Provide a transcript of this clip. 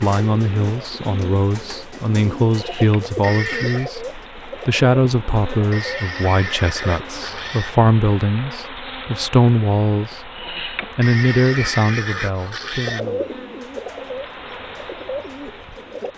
lying on the hills, on the roads, on the enclosed fields of olive trees, the shadows of poplars, of wide chestnuts, of farm buildings, of stone walls, and in midair the sound of a bell.